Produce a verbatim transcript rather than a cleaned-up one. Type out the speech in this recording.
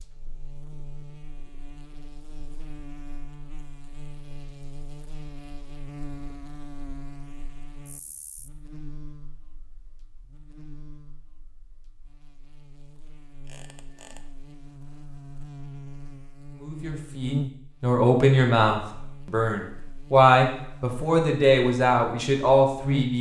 Move your feet, nor open your mouth. Burn. Why, before the day was out, we should all three be